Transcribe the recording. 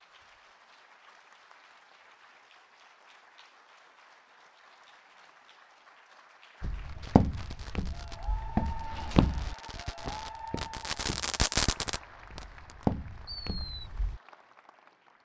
(no speech)